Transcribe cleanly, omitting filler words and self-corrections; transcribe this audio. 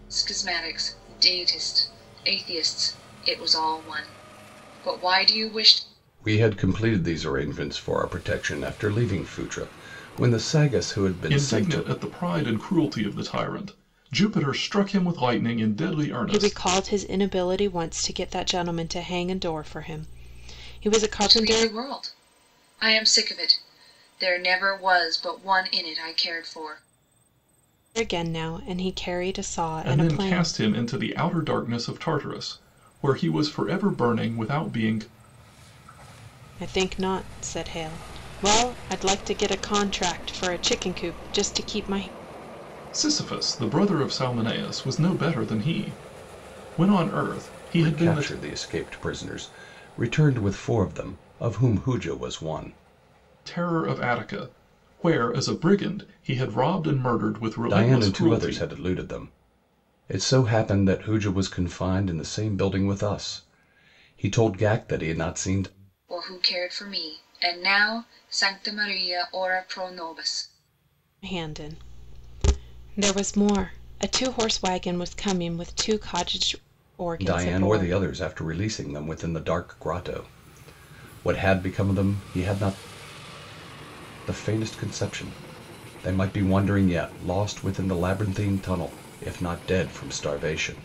schismatics, deists, atheists, it was all one. But why do you wish... We had completed these arrangements for our protection after leaving Phutra, when the Sagas who had been indignant at the pride and cruelty of the tyrant, Jupiter struck him with lightning in deadly earnest. He recalled his inability once to get that gentleman to hang a door for him. He was a carpenter. To the world. I am sick of it. There never was but one in it I cared for. Again now, and he carried a saw and a plane. And then cast him into the outer darkness of Tartarus, where he was forever burning without being... I think not, said Hale. Well, I'd like to get a contract for a chicken coop, just to keep my... Sisyphus, the brother of Salmoneus, was no better than he. When on Earth, he had captured the escaped prisoners, returned with 4 of them, of whom Hooja was one. Terror of Attica, where, as a brigand, he had robbed and murdered with relentless Diane and 2 others had eluded them. It so happened that Hooja was confined in the same building with us. He told Ghak that he had not seen... Well, who cared for me? And now, Sancta Maria ora pro nobis. Hand in. There was more. A 2-horse wagon was coming with 2 cottage organs. Diane or the others after releasing them within the dark grotto. What had become of them, he had not the faintest conception. They might be wandering yet, lost within the labyrinthine tunnel, if not dead from starvation.